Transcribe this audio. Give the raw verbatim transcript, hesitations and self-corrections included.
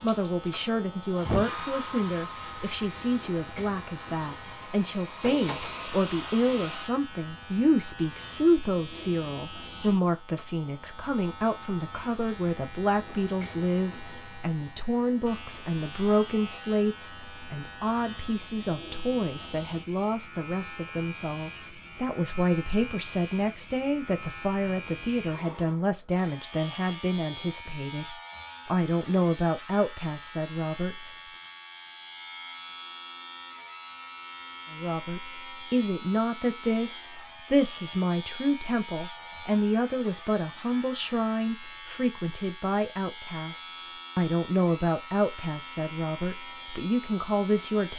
Mother will be sure that you are burnt to a cinder if she sees you as black as that, and she'll faint, or be ill or something." "You speak sooth, O Cyril," remarked the Phoenix, coming out from the cupboard where the black beetles live, and the torn books, and the broken slates, and odd pieces of toys that had lost the rest of themselves. "That was why the paper said next day that the fire at the theatre had done less damage than had been anticipated." "I don't know about outcasts," said Robert. Robert, is it not that this, this is my true temple, and the other was but a humble shrine frequented by outcasts?" "I don't know about outcasts," said Robert, "but you can call this your